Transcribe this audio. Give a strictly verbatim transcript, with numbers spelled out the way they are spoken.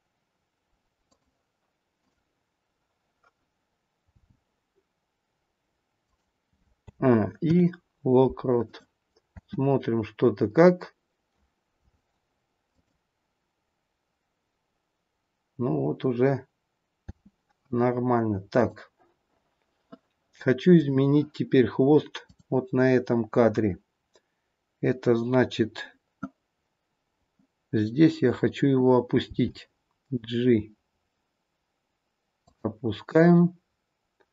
А, и локрот. Смотрим что-то как. Ну вот уже нормально. Так. Хочу изменить теперь хвост вот на этом кадре. Это значит, здесь я хочу его опустить. G. Опускаем.